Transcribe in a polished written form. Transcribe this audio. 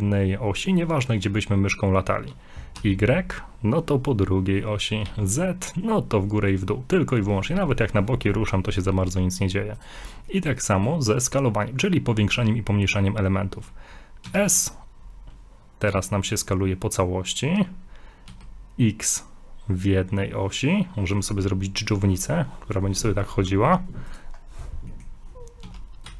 jednej osi, nieważne gdzie byśmy myszką latali. Y, no to po drugiej osi. Z, no to w górę i w dół, tylko i wyłącznie. Nawet jak na boki ruszam, to się za bardzo nic nie dzieje. I tak samo ze skalowaniem, czyli powiększaniem i pomniejszaniem elementów. S teraz nam się skaluje po całości. X w jednej osi. Możemy sobie zrobić dżdżownicę, która będzie sobie tak chodziła.